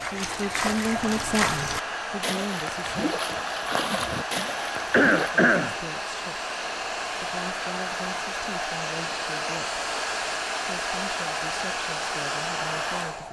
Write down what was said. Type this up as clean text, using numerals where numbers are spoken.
She was still trembling from excitement, ignoring this he said. The glass guard against his teeth and raged through bliss. His facial deception skills and having authority